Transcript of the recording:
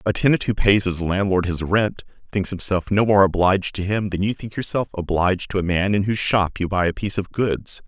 A tenant who pays his landlord his rent thinks himself no more obliged to him than you think yourself obliged to a man in whose shop you buy a piece of goods.